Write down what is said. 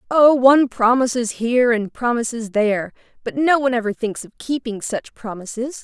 Oh, one promises here and promises there, but no one ever thinks of keeping such promises.